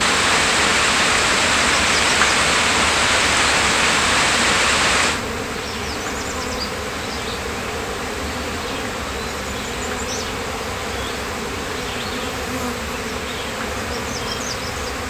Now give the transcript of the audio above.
(no speech)